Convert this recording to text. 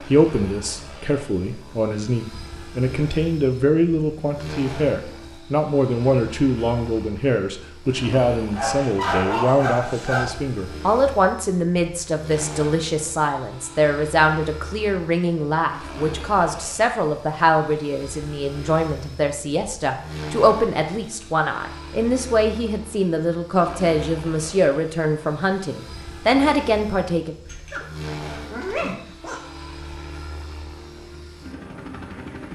He opened this carefully on his knee, and it contained a very little quantity of hair, not more than 1 or 2 long golden hairs, which he had in some old day wound off upon his finger. All at once, in the midst of this delicious silence, there resounded a clear ringing laugh, which caused several of the halberdiers in the enjoyment of their siesta to open at least one eye. In this way he had seen the little cortege of Monsieur return from hunting, then had again partaken.